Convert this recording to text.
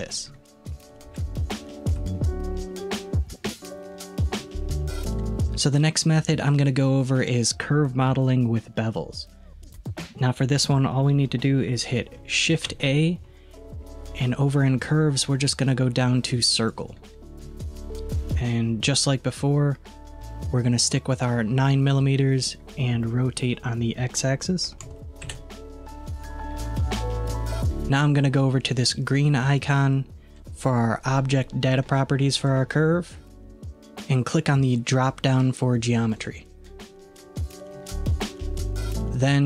this. So the next method I'm going to go over is curve modeling with bevels. Now for this one, all we need to do is hit Shift A, and over in curves, we're just going to go down to circle. And just like before, we're going to stick with our 9mm and rotate on the X-axis. Now I'm going to go over to this green icon for our object data properties for our curve and click on the drop down for geometry. Then